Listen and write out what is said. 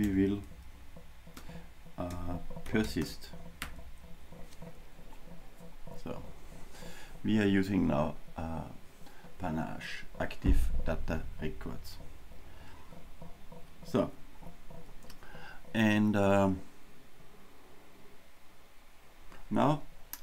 we will persist. So we are using now Panache active data records. So, and now